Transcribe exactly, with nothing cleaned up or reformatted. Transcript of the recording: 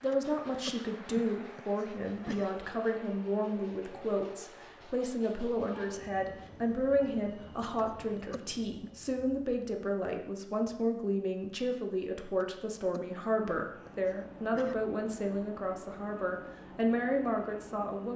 There was not much she could do for him beyond covering him warmly with quilts, placing a pillow under his head, and brewing him a hot drink of tea. Soon the Big Dipper light was once more gleaming cheerfully athwart the stormy harbour. There, another boat went sailing across the harbour, and Mary Margaret saw a woman